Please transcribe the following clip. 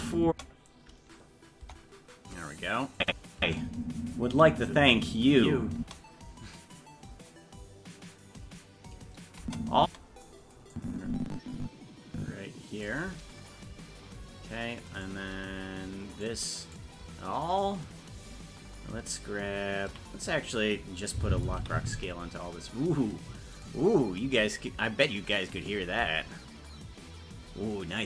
for... There we go. I would like to thank you. All right here. Okay, and then this all. Let's grab. Let's actually just put a Lockrock scale into all this. Ooh, ooh! You guys, I bet you guys could hear that. Ooh, nice.